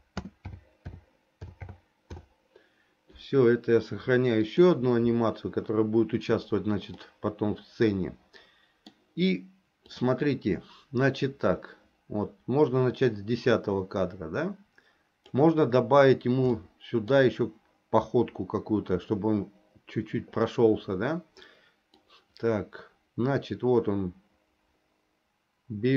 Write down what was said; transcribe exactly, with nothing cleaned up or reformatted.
Все, это я сохраняю еще одну анимацию, которая будет участвовать, значит, потом в сцене. И смотрите, значит так, вот, можно начать с десятого кадра, да? Можно добавить ему сюда еще походку какую-то, чтобы он чуть-чуть прошелся, да? Так, значит, вот он берет.